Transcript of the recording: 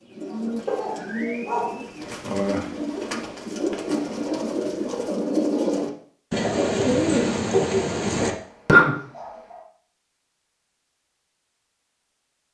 (no speech)